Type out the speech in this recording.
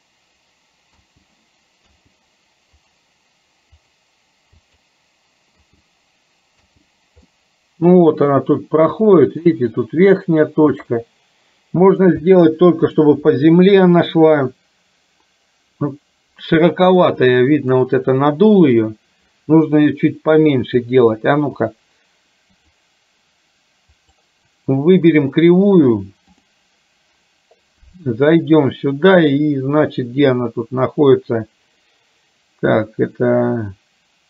Ну вот она тут проходит, видите, тут верхняя точка. Можно сделать только, чтобы по земле она шла. Ну, широковатая, видно, вот это надул ее. Нужно ее чуть поменьше делать. А ну-ка. Выберем кривую. Зайдем сюда и, значит, где она тут находится. Так, это